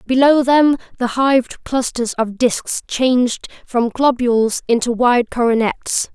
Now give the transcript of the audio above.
Below them, the hived clusters of discs changed from globules into wide coronets.